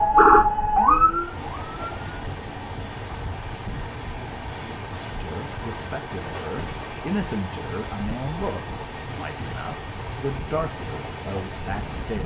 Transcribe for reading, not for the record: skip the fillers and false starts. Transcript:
The speculator, innocenter, a man looked, like enough, the darker of backstairs.